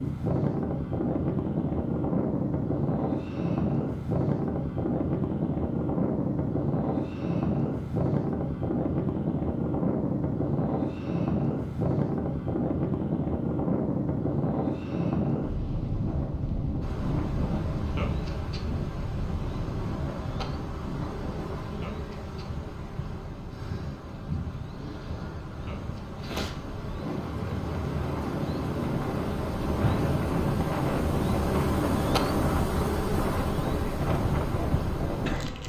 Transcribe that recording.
(no speech)